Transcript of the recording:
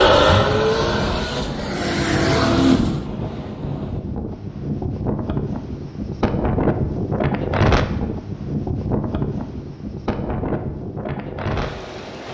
(no speech)